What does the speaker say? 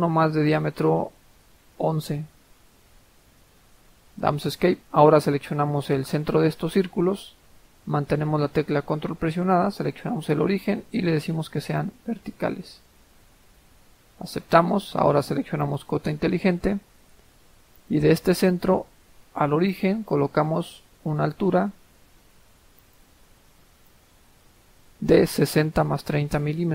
más de diámetro 11. Damos Escape. Ahora seleccionamos el centro de estos círculos, mantenemos la tecla Control presionada, seleccionamos el origen y le decimos que sean verticales. Aceptamos. Ahora seleccionamos cota inteligente y de este centro al origen colocamos una altura de 60 más 30 milímetros.